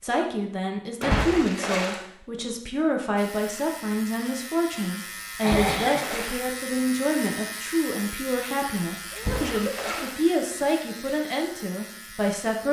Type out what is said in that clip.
Psyche, then, is the human soul, which is purified by sufferings and misfortunes, and is thus prepared for the enjoyment of true and pure happiness, which the Thea's Psyche put an end to by separation